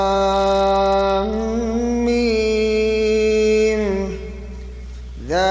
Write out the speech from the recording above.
(no speech)